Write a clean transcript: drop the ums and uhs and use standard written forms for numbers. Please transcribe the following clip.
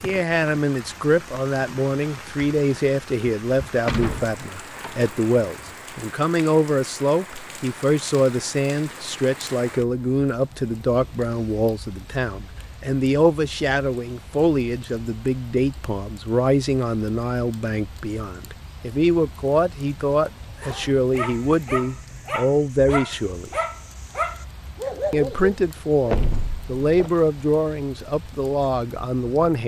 He had him in its grip on that morning, 3 days after he had left Abu Fatma at the wells. And coming over a slope, he first saw the sand stretched like a lagoon up to the dark brown walls of the town, and the overshadowing foliage of the big date palms rising on the Nile bank beyond. If he were caught, he thought, as surely he would be, oh, very surely. In printed form, the labor of drawings up the log on the one hand